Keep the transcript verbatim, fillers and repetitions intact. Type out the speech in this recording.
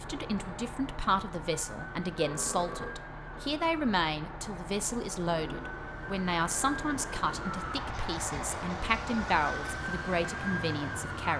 lifted into a different part of the vessel and again salted. Here they remain till the vessel is loaded, when they are sometimes cut into thick pieces and packed in barrels for the greater convenience of carriage.